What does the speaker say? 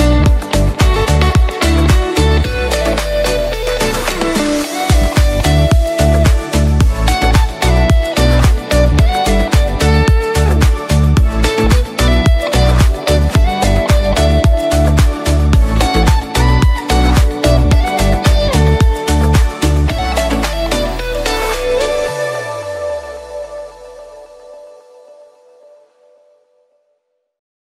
(no speech)